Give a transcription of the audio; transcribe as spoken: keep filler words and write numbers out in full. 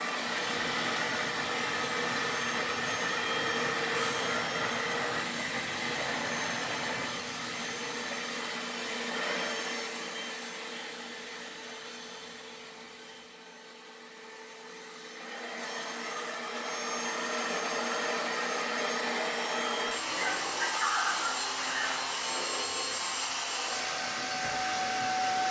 (no speech)